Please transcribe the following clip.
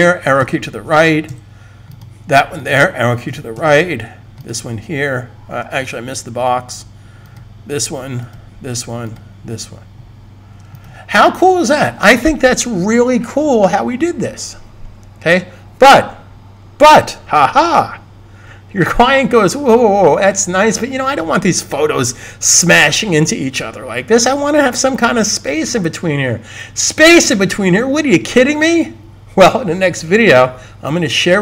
here, arrow key to the right. That one there, arrow key to the right. This one here, actually I missed the box. This one, this one, this one. How cool is that? I think that's really cool how we did this. Okay, but, haha, your client goes, whoa, that's nice, but you know, I don't want these photos smashing into each other like this. I want to have some kind of space in between here. Space in between here? What, are you kidding me? Well, in the next video, I'm going to share